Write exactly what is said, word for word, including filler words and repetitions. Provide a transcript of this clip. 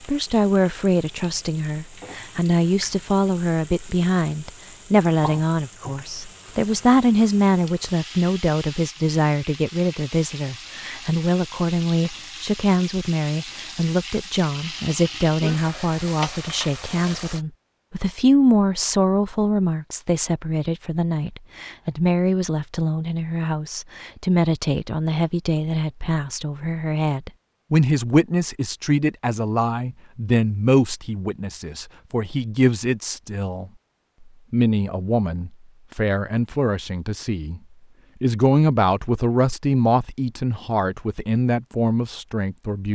First I were afraid of trusting her, and I used to follow her a bit behind, never letting on, of course. There was that in his manner which left no doubt of his desire to get rid of the visitor, and Will accordingly shook hands with Mary and looked at John as if doubting how far to offer to shake hands with him. With a few more sorrowful remarks they separated for the night, and Mary was left alone in her house to meditate on the heavy day that had passed over her head. When his witness is treated as a lie, then most he witnesses, for he gives it still. Many a woman, fair and flourishing to see, is going about with a rusty, moth-eaten heart within that form of strength or beauty